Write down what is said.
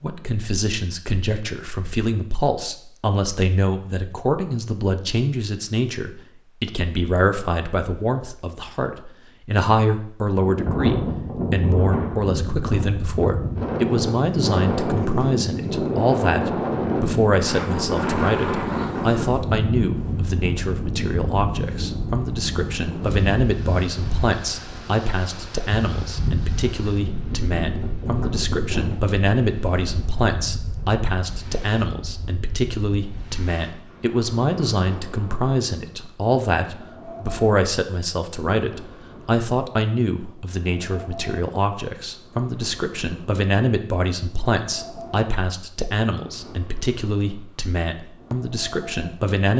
What can physicians conjecture from feeling the pulse, unless they know that according as the blood changes its nature, it can be rarefied by the warmth of the heart, in a higher or lower degree, and more or less quickly than before? It was my design to comprise in it all that, before I set myself to write it, I thought I knew of the nature of material objects. From the description of inanimate bodies and plants, I passed to animals, and particularly to man. From the description of inanimate bodies and plants, I passed to animals, and particularly to man. It was my design to comprise in it all that, before I set myself to write it, I thought I knew of the nature of material objects. From the description of inanimate bodies and plants, I passed to animals, and particularly to man. From the description of inanimate